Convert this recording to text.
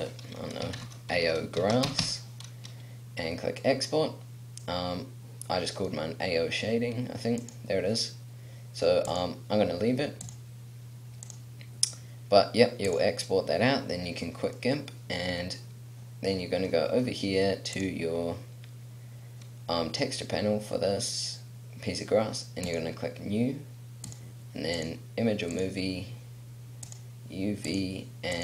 on the AO grass and click export. I just called mine AO shading, I think. There it is. So I'm going to leave it. But yep, you'll export that out, then you can quit GIMP, and then you're going to go over here to your texture panel for this piece of grass, and you're going to click new, and then image or movie, UV, and